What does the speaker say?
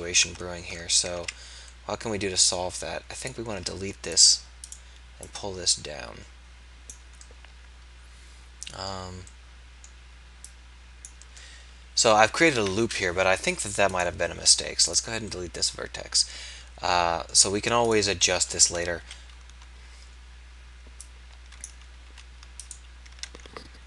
situation brewing here. So what can we do to solve that? I think we want to delete this and pull this down. So I've created a loop here, but I think that might have been a mistake. So let's go ahead and delete this vertex. So we can always adjust this later.